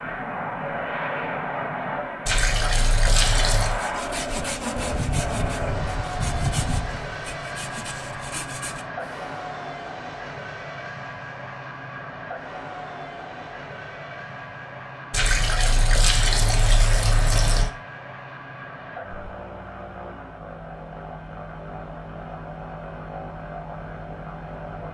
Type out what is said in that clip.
(no speech)